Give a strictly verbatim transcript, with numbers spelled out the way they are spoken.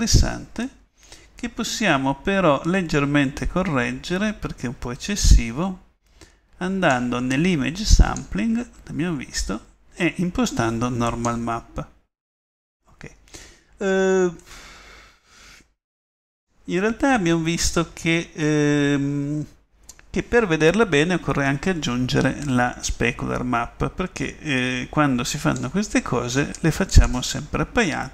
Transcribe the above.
interessante che possiamo però leggermente correggere perché è un po' eccessivo andando nell'image sampling, abbiamo visto, e impostando normal map. Ok. Uh, in realtà abbiamo visto che, ehm, che per vederla bene occorre anche aggiungere la specular map, perché eh, quando si fanno queste cose le facciamo sempre appaiate